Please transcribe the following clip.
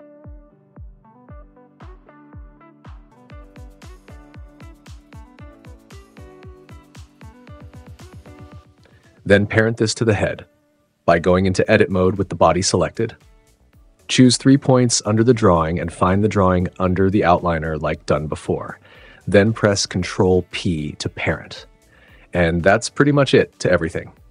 Then parent this to the head by going into edit mode with the body selected. Choose 3 points under the drawing and find the drawing under the outliner like done before. Then press Ctrl P to parent. And that's pretty much it to everything.